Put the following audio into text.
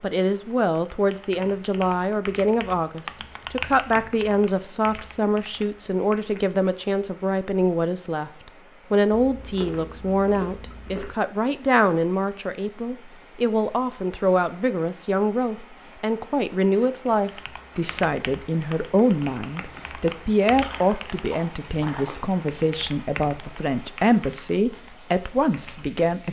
but it is well, towards the end of July or beginning of August, to cut back the ends of soft summer shoots in order to give them a chance of ripening what is left. When an old tea looks worn out, if cut right down in March or April, it will often throw out vigorous young growth, and quite renew its life. Decided in her own mind that Pierre ought to be entertained with conversation about the French embassy, at once began a